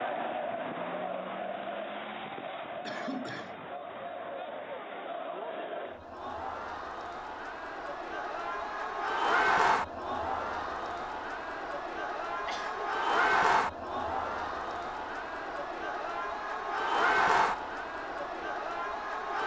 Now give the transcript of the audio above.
(no speech)